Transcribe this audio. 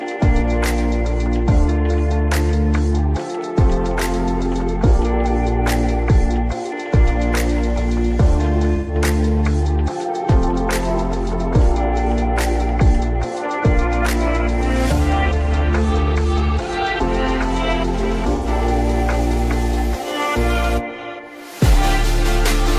(no speech)